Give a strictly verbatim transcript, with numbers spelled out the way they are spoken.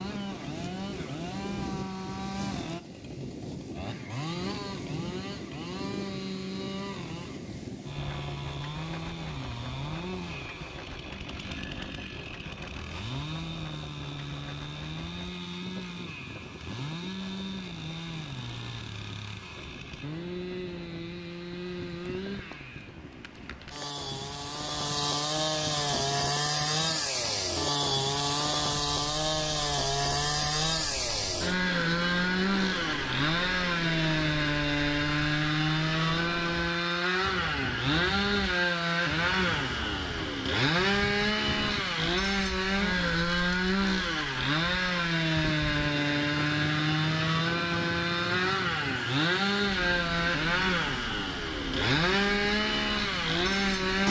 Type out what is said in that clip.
(no speech)